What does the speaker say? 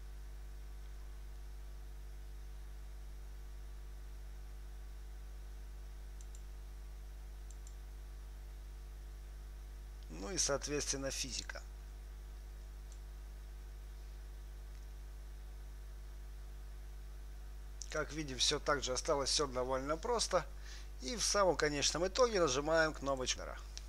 Ну и соответственно физика. Как видим, все так же осталось, все довольно просто. И в самом конечном итоге нажимаем кнопочку.